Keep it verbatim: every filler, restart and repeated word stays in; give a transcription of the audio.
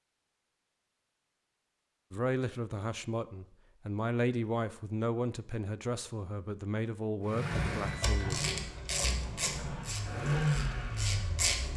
very little of the hashed mutton, and my lady wife with no one to pin her dress for her but the maid of all work with the black fingers.